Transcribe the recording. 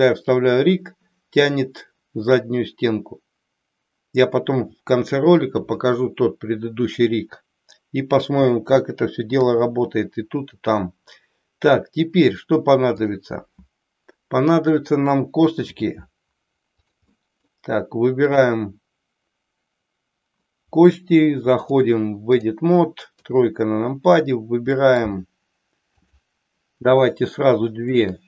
Я вставляю риг, тянет заднюю стенку. Я потом в конце ролика покажу тот предыдущий риг. И посмотрим, как это все дело работает и тут, и там. Так, теперь что понадобится? Понадобятся нам косточки. Так, выбираем кости, заходим в Edit Mode, тройка на нампаде, выбираем, давайте сразу две